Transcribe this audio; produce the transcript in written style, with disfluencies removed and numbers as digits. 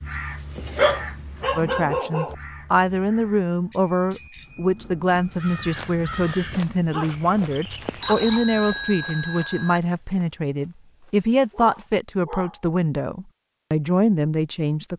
or attractions, either in the room over which the glance of Mr. Square so discontentedly wandered, or in the narrow street into which it might have penetrated, if he had thought fit to approach the window. I joined them, they changed the